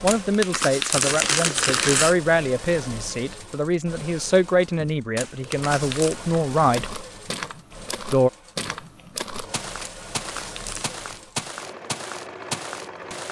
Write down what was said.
One of the middle states has a representative who very rarely appears in his seat, for the reason that he is so great an inebriate that he can neither walk nor ride.